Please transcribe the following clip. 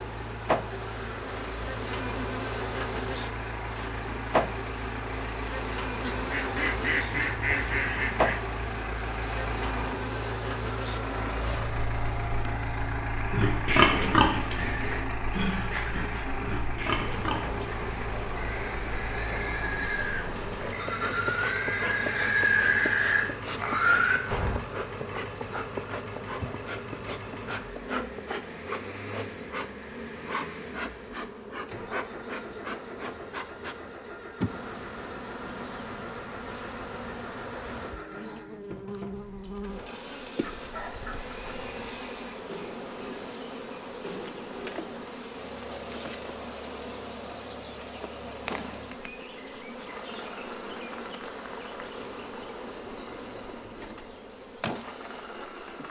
(no speech)